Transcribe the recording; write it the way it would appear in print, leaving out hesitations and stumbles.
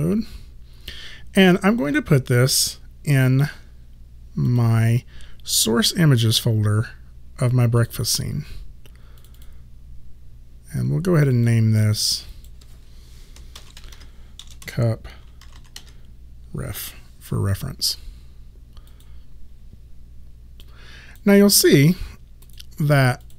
mode. And I'm going to put this in my source images folder of my breakfast scene. And we'll go ahead and name this cup ref for reference. Now you'll see that